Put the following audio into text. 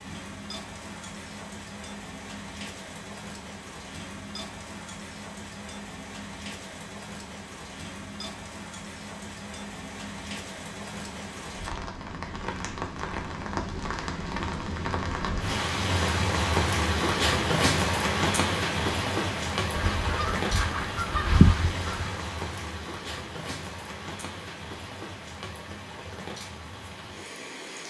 (no speech)